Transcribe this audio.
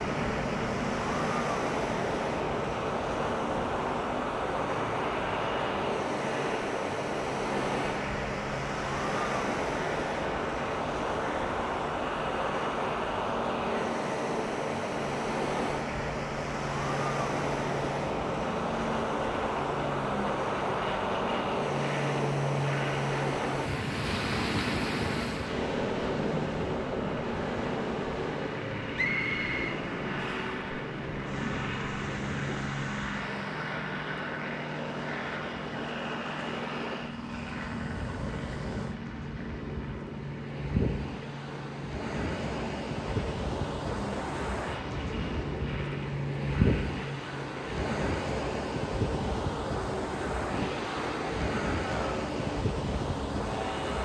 (no speech)